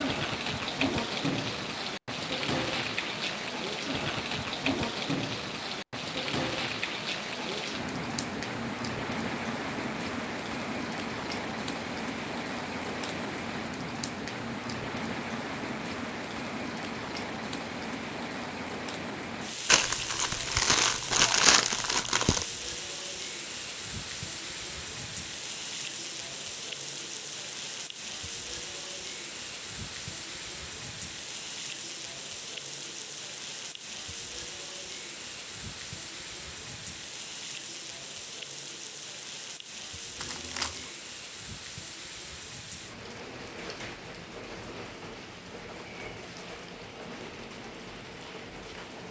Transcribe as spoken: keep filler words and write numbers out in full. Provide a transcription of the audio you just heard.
(no speech)